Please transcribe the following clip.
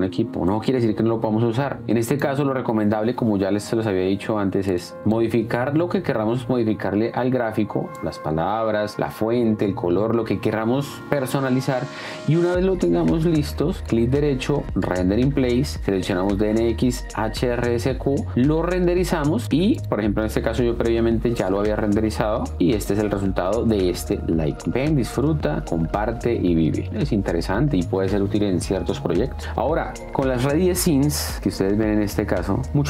equipo. No quiere decir que no lo podamos usar. En este caso, lo recomendable, como ya les había dicho antes, es modificar lo que queramos modificarle al gráfico, las palabras, la fuente, el color, lo que queramos personalizar, y una vez lo tengamos listos, clic derecho, render in place, seleccionamos DNX HRSQ, lo renderizamos y, por ejemplo, en este caso yo previamente ya lo había renderizado y este es el resultado de este live. Ven, disfruta, comparte y vive. Es interesante y puede ser útil en ciertos proyectos. Ahora, con las Ready Scenes que ustedes ven en este caso, muchos